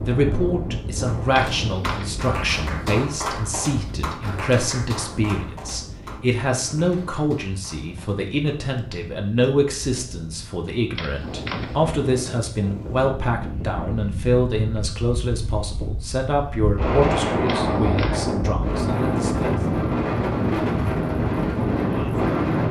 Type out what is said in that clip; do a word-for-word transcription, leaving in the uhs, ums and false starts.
The report is a rational construction based and seated in present experience. It has no cogency for the inattentive and no existence for the ignorant. After this has been well packed down and filled in as closely as possible, set up your water screws, wheels, drums and instead.